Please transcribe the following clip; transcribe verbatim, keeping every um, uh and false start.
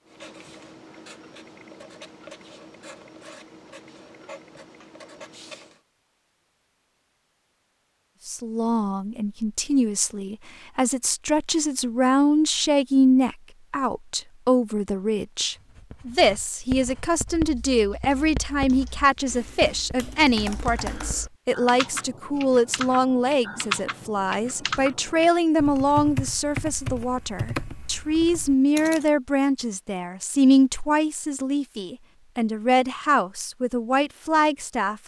Long and continuously as it stretches its round, shaggy neck out over the ridge. This he is accustomed to do every time he catches a fish of any importance. It likes to cool its long legs as it flies by trailing them along the surface of the water. Trees mirror their branches there, seeming twice as leafy, and a red house with a white flagstaff